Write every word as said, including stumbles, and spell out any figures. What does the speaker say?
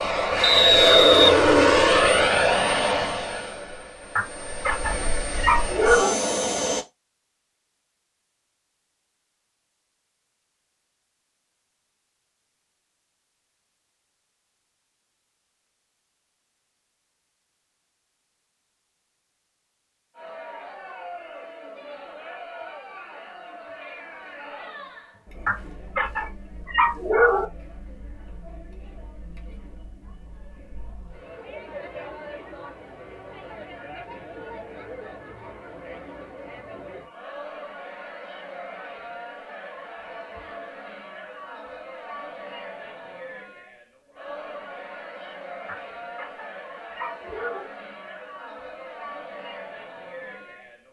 (no speech)